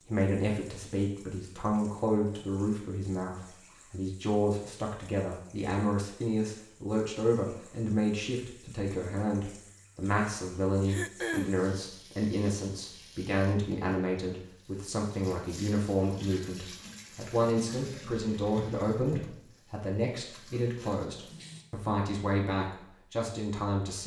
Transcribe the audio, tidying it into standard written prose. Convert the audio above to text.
He made an effort to speak, but his tongue clove to the roof of his mouth, and his jaws stuck together. The amorous Phineas lurched over and made shift to take her hand. The mass of villainy, ignorance, and innocence began to be animated with something like a uniform movement. At one instant, the prison door had opened. At the next, it had closed. To fight his way back, just in time to see